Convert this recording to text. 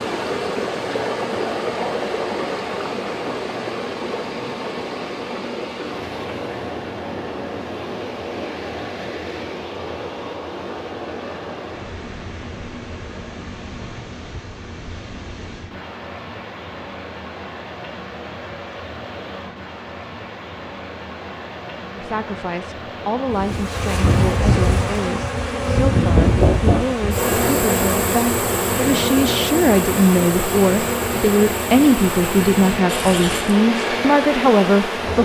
Sacrifice all the life and strength of whatever it is. So far, the lures people know the fact that she is sure I didn't know before that there were any people who did not have all these things. Margaret, however,